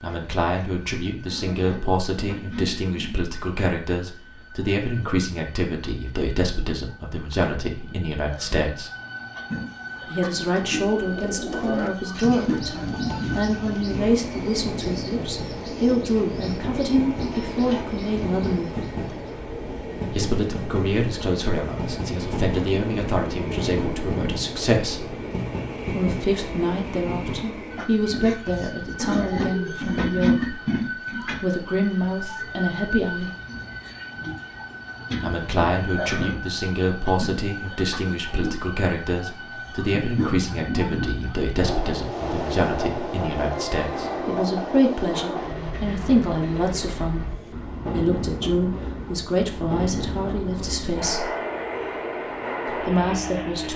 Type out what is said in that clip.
I'm inclined to attribute the singular paucity of distinguished political characters to the ever-increasing activity of the despotism of the majority in the United States. He had his right shoulder against the corner of his door at the time, and when he raised the whistle to his lips, Hale drew and covered him before he could make another move. His political career is closed forever, since he has offended the only authority which was able to promote his success. On the 5th night thereafter, he was back there at the tunnel again from New York, with a grim mouth and a happy eye. I'm inclined to attribute the singular paucity of distinguished political characters to the ever-increasing activity of the despotism of the majority in the United States. It was a great pleasure, and I think I'll have lots of fun. He looked at June, whose grateful eyes had hardly left his face. The mass that was